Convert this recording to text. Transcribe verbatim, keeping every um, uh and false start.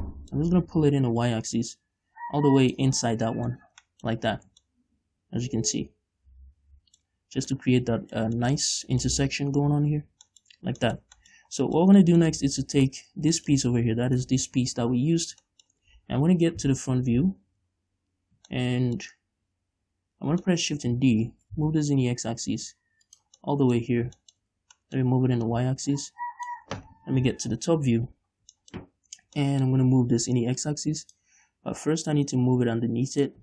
I'm just going to pull it in the y-axis all the way inside that one, like that, as you can see, just to create that uh, nice intersection going on here, like that. So what we're going to do next is to take this piece over here, that is this piece that we used, and I'm going to get to the front view, and I'm going to press Shift and D, move this in the x-axis all the way here. Let me move it in the y-axis. Let me get to the top view, and I'm going to move this in the x-axis, but first I need to move it underneath it.